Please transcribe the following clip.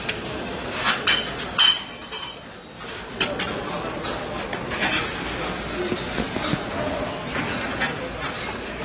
(no speech)